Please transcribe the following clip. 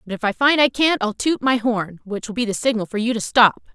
But if I find I can't, I'll toot my horn, which will be the signal for you to stop.